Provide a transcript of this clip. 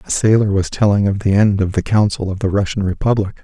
A sailor was telling of the end of the Council of the Russian Republic.